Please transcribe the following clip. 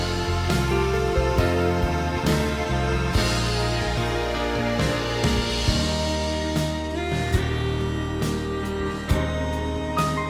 (no speech)